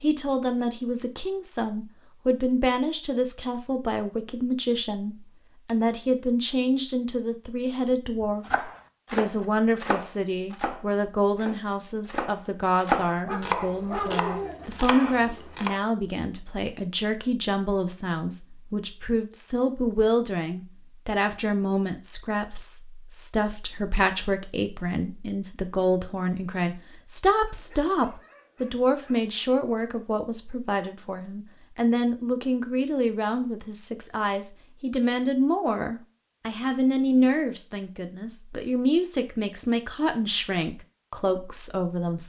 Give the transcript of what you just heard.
He told them that he was a king's son who had been banished to this castle by a wicked magician, and that he had been changed into the three-headed dwarf. It is a wonderful city where the golden houses of the gods are in the golden grove. The phonograph now began to play a jerky jumble of sounds, which proved so bewildering that after a moment Scraps stuffed her patchwork apron into the gold horn and cried, "Stop, stop!" The dwarf made short work of what was provided for him, and then, looking greedily round with his 6 eyes, he demanded more. "I haven't any nerves, thank goodness, but your music makes my cotton shrink," cloaks over them